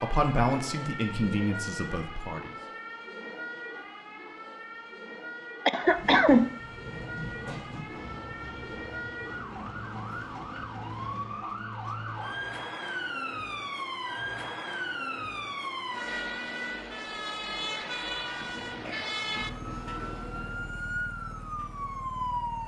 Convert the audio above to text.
upon balancing the inconveniences of both parties.